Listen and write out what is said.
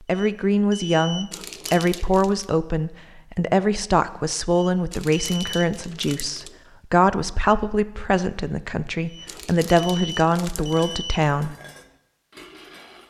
Every green was young, every pore was open, and every stalk was swollen with the racing currents of juice. God was palpably present in the country, and the devil had gone with the world to town.